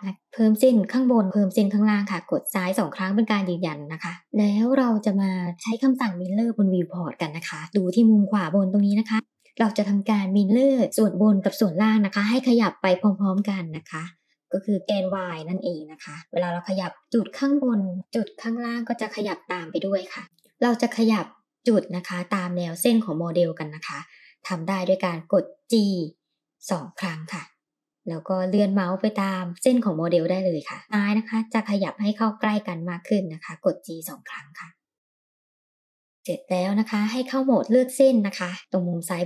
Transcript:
เพิ่มเส้นข้างบนเพิ่มเส้นข้างล่างค่ะกดซ้าย2ครั้งเป็นการยืนยันนะคะแล้วเราจะมาใช้คำสั่ง Mirror บน Viewport กันนะคะดูที่มุมขวาบนตรงนี้นะคะเราจะทำการ Mirror ส่วนบนกับส่วนล่างนะคะให้ขยับไปพร้อมๆกันนะคะก็คือแกน y นั่นเองนะคะเวลาเราขยับจุดข้างบนจุดข้างล่างก็จะขยับตามไปด้วยค่ะเราจะขยับจุดนะคะตามแนวเส้นของโมเดลกันนะคะทำได้ด้วยการกด G 2 ครั้งค่ะแล้วก็เลื่อนเมาส์ไปตามเส้นของโมเดลได้เลยค่ะซ้ายนะคะจะขยับให้เข้าใกล้กันมากขึ้นนะคะกด G 2 ครั้งค่ะเสร็จแล้วนะคะให้เข้าโหมดเลือกเส้นนะคะตรงมุมซ้าย